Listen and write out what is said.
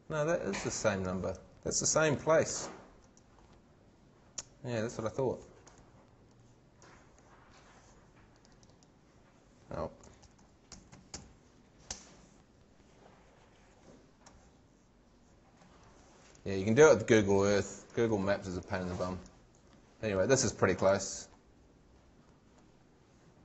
No, that is the same number. That's the same place. Yeah, that's what I thought. Oh. Yeah, you can do it with Google Earth. Google Maps is a pain in the bum. Anyway, this is pretty close.